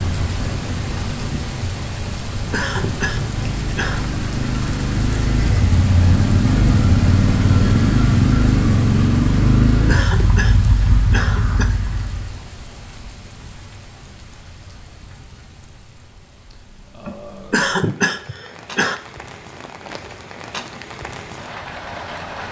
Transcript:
(no speech)